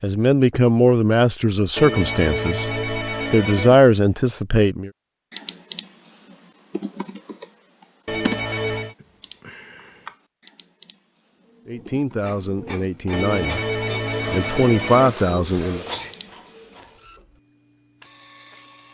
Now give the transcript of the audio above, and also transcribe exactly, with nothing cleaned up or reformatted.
As men become more the masters of circumstances, their desires anticipate mere. eighteen thousand in eighteen ninety and twenty-five thousand in